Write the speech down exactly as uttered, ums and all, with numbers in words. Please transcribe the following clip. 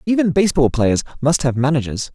Even baseball players must have managers.